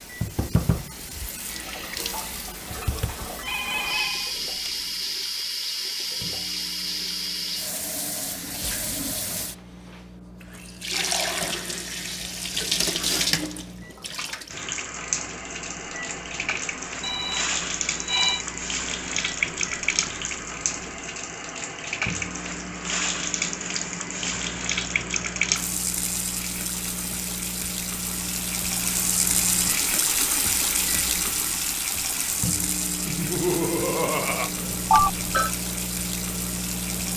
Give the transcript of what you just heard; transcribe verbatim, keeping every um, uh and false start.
(no speech)